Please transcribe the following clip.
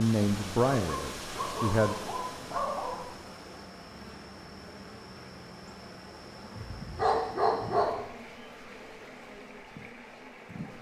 named Brian. He had